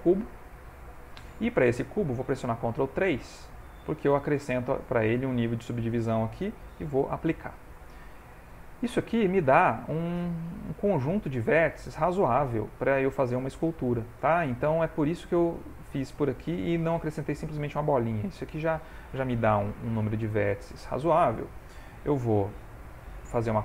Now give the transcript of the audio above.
cubo. E para esse cubo, vou pressionar Ctrl 3, porque eu acrescento para ele um nível de subdivisão aqui e vou aplicar. Isso aqui me dá um conjunto de vértices razoável para eu fazer uma escultura, tá? Então é por isso que eu fiz por aqui e não acrescentei simplesmente uma bolinha. Isso aqui já me dá um número de vértices razoável. Eu vou fazer uma